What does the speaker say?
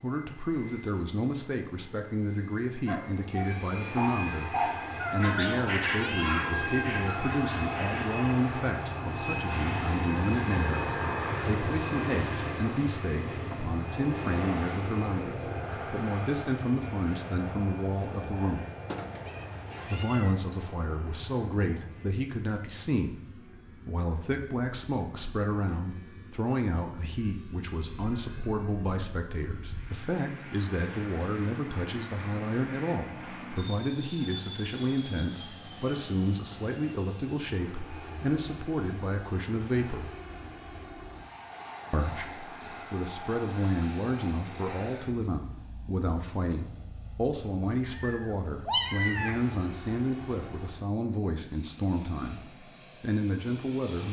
In order to prove that there was no mistake respecting the degree of heat indicated by the thermometer, and that the air which they breathed was capable of producing all the well-known effects of such a heat on inanimate matter, they placed some eggs and a beefsteak upon a tin frame near the thermometer, but more distant from the furnace than from the wall of the room. The violence of the fire was so great that he could not be seen, while a thick black smoke spread around, throwing out a heat which was unsupportable by spectators. The fact is that the water never touches the hot iron at all, provided the heat is sufficiently intense, but assumes a slightly elliptical shape and is supported by a cushion of vapor. Large, with a spread of land large enough for all to live on, without fighting. Also a mighty spread of water, laying hands on sand and cliff with a solemn voice in storm time, and in the gentle weather